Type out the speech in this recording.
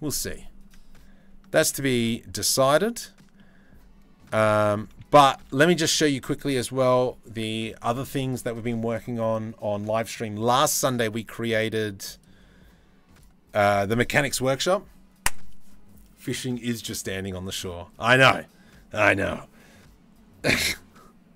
We'll see. That's to be decided. But let me just show you quickly as well the other things that we've been working on live stream. Last Sunday, we created the mechanics workshop. Fishing is just standing on the shore. I know.